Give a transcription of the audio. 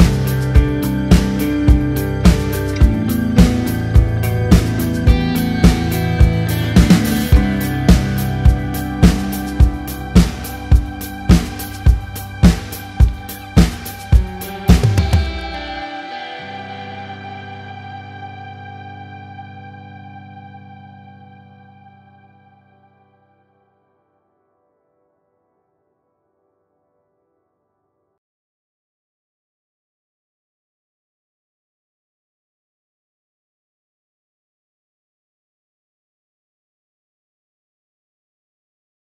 (no speech)